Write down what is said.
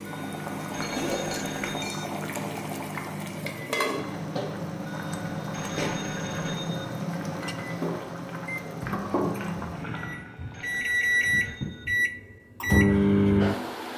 (no speech)